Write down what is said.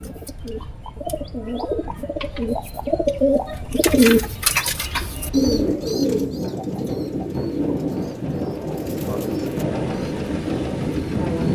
(no speech)